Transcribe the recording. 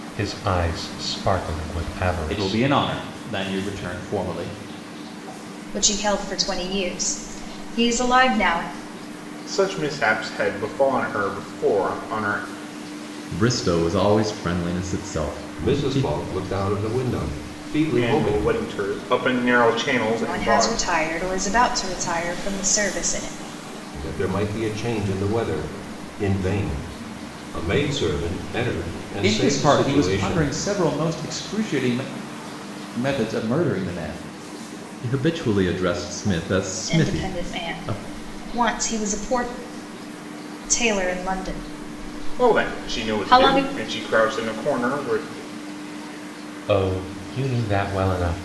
his eyes sparkling with avarice. It will be an honor that you return formally. Which he held for 20 years. He is alive now. Such mishaps had befallen her before on her. Bristow was always friendliness itself. Mrs. Falk looked out of the window, feebly hoping wedding tours up in narrow channels. One has retired or is about to retire from the service in it. That there might be a change in the weather. In vain. A maidservant entered and in his heart he was pondering several most excruciating methods of murdering the man. He habitually addressed Smith as Smithy. Independent man. Once he was a poor tailor in London. Well then, she knew what to do, and she crouched in a corner where... Oh, you knew that well enough.